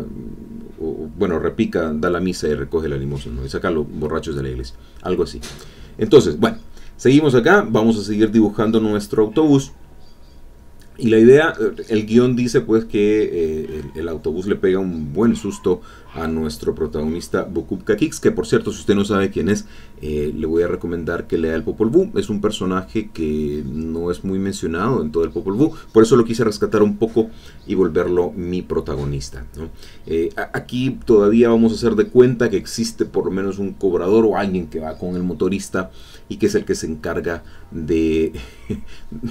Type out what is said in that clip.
bueno, repica, da la misa y recoge la limosna, ¿no? Y saca a los borrachos de la iglesia, algo así. Entonces, bueno, seguimos acá, vamos a seguir dibujando nuestro autobús. Y la idea, el guión dice pues que el autobús le pega un buen susto a nuestro protagonista Bukupka Kix, que por cierto, si usted no sabe quién es, le voy a recomendar que lea el Popol Vuh. Es un personaje que no es muy mencionado en todo el Popol Vuh, por eso lo quise rescatar un poco y volverlo mi protagonista, ¿no? Aquí todavía vamos a hacer de cuenta que existe por lo menos un cobrador o alguien que va con el motorista y que es el que se encarga de